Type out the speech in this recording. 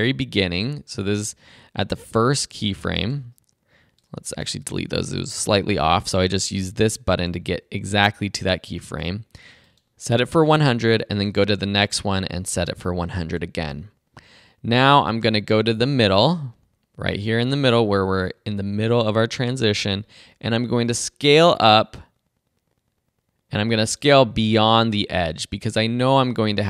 very beginning. So this is at the first keyframe. Let's actually delete those. It was slightly off. So I just use this button to get exactly to that keyframe. Set it for 100 and then go to the next one and set it for 100 again. Now I'm going to go to the middle, right here in the middle where we're in the middle of our transition, and I'm going to scale up and I'm going to scale beyond the edge because I know I'm going to